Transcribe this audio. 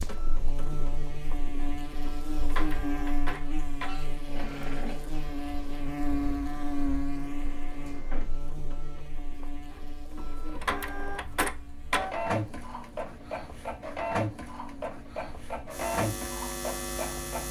(no speech)